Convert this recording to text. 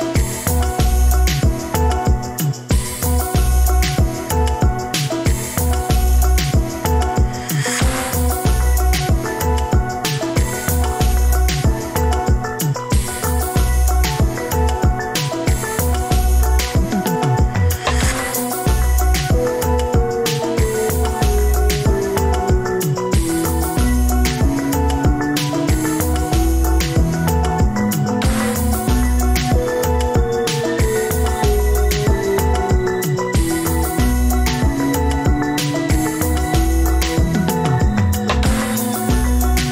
(no speech)